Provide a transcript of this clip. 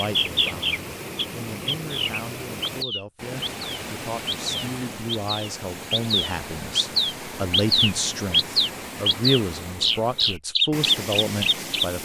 lightning round. In an angry county in Philadelphia, he thought the steely blue eyes held only happiness, a latent strength. A realism was brought to its fullest development by the